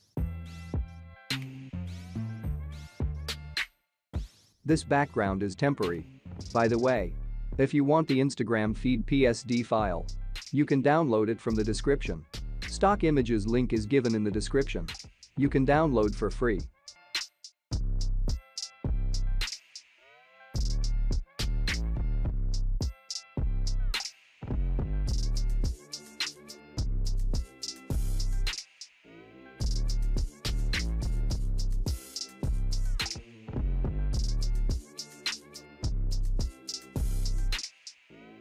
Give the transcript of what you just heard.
This background is temporary. By the way, if you want the Instagram feed PSD file, you can download it from the description. Stock images link is given in the description. You can download for free.